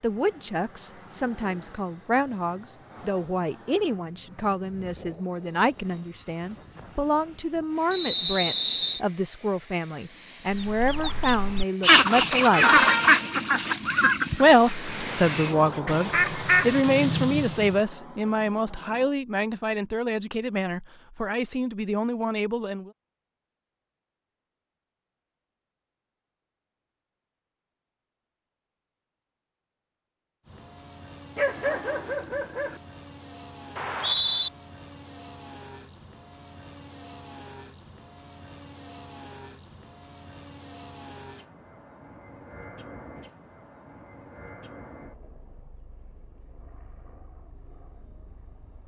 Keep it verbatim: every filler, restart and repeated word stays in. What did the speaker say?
The woodchucks, sometimes called groundhogs, though why anyone should call them this is more than I can understand, belong to the marmot branch of the Squirrel family, and wherever found they look much alike. "Well," said the Woggle Bug, "it remains for me to say this in my most highly magnified and thoroughly educated manner, for I seem to be the only one able and willing